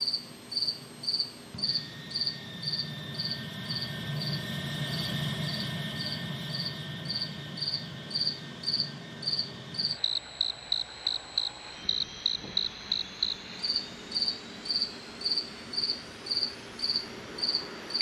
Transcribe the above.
(no speech)